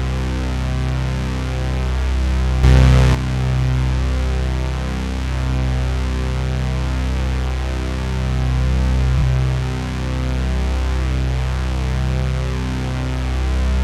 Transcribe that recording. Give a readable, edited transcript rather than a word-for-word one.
(no speech)